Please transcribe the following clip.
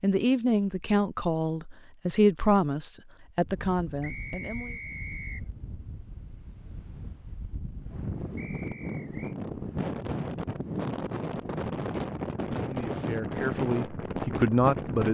In the evening, the Count called, as he had promised, at the convent, and Emily... The affair carefully, he could not but